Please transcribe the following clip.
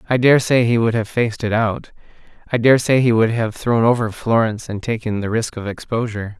I dare say he would have faced it out. I dare say he would have thrown over Florence and taken the risk of exposure.